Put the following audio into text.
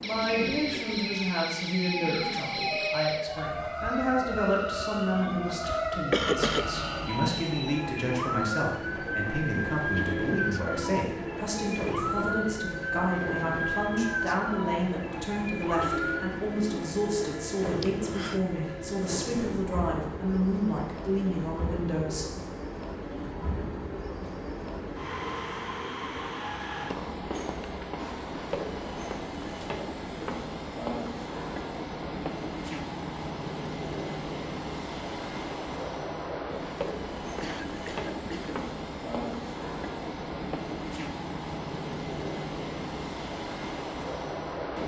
My patient has had severe nerve trouble, I explained, and has developed somnambulistic tendencies. You must give me leave to judge for myself, and pay me the compliment of believing what I say. Trusting to Providence to guide me, I plunged down the lane and turned to the left, and almost exhausted saw the gates before me, saw the sweep of the drive, and the moonlight gleaming on the windows.